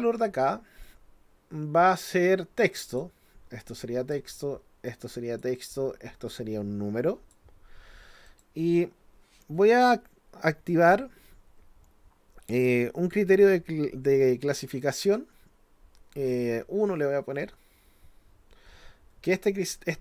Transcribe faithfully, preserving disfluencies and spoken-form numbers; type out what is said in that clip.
valor de acá va a ser texto. Esto sería texto, esto sería texto, esto sería un número. Y voy a activar eh, un criterio de, cl de clasificación. Eh, uno le voy a poner. Que este, este